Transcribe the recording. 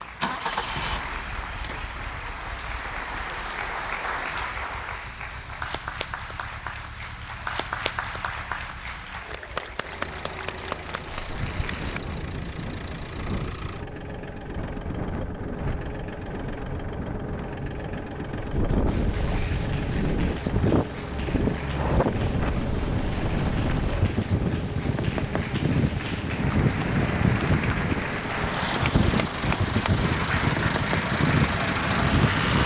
(no speech)